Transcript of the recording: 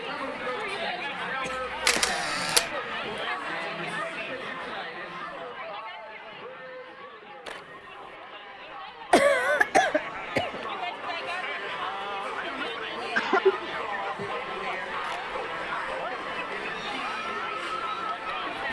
(no speech)